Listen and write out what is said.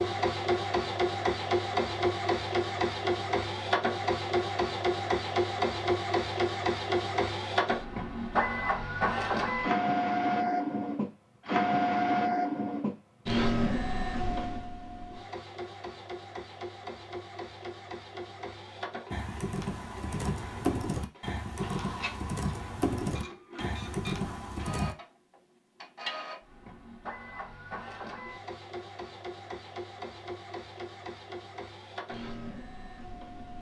(no speech)